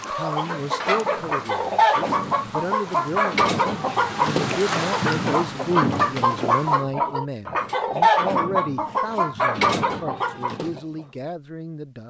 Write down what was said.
Tom was still colored lashes, but under the brilliant light, and he did not let those gleam when his one night imaged, and already thousands of hearts were busily gathering the dust.